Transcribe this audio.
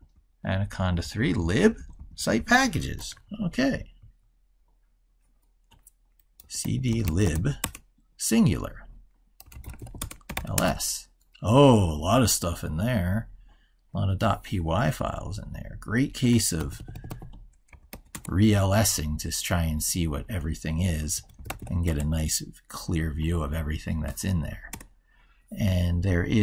Anaconda 3 lib site packages. Okay. cd lib singular ls. Oh, a lot of stuff in there. A lot of .py files in there. Great case of re-LSing to try and see what everything is and get a nice clear view of everything that's in there. And there is